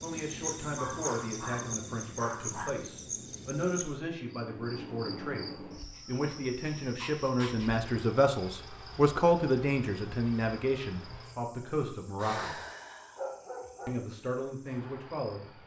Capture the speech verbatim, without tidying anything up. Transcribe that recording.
Only a short time before the attack on the French bark took place, a notice was issued by the British Board of Trade, in which the attention of ship owners and masters of vessels was called to the dangers attending navigation off the coast of Morocco. Of the startling things which followed